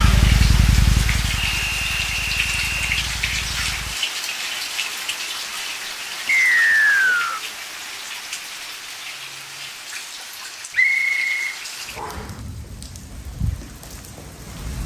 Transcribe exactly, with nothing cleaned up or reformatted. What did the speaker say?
(no speech)